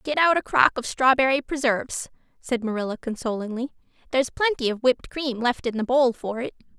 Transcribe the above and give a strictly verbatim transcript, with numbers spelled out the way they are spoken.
"Get out a crock of strawberry preserves," said Marilla consolingly. "There's plenty of whipped cream left in the bowl for it."